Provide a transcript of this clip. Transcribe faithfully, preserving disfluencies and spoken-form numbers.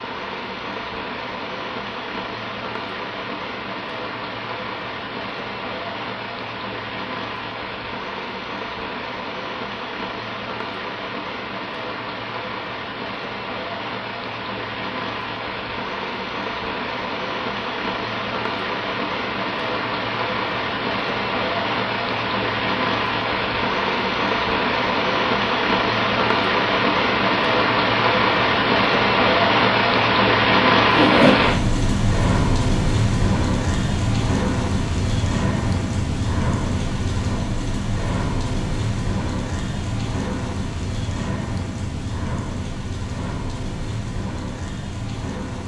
(no speech)